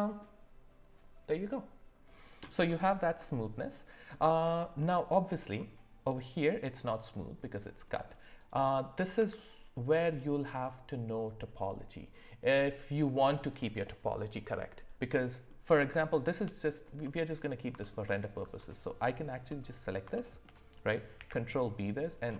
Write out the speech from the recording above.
there you go. So you have that smoothness. Now obviously over here it's not smooth because it's cut. This is where you'll have to know topology if you want to keep your topology correct, because for example, this is just, we are just going to keep this for render purposes. So I can actually just select this, right? Control B this, and